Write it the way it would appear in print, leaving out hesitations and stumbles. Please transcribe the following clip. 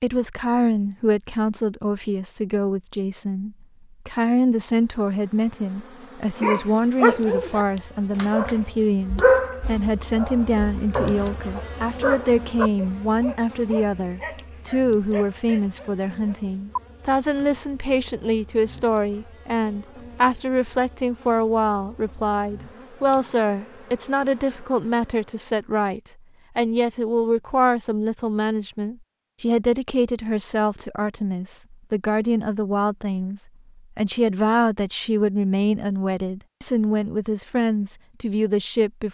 It was Chiron who had counseled Orpheus to go with Jason. Chiron the centaur had met him as he was wandering through the forest on the mountain Pelion, and had sent him down into Iolcus. Afterward there came, one after the other, two who were famous for their hunting. Tarzan listened patiently to his story, and, after reflecting for a while, replied, "Well, sir, it's not a difficult matter to set right, and yet it will require some little management." She had dedicated herself to Artemis, the guardian of the wild things, and she had vowed that she would remain unwedded. Jason went with his friends to view the ship before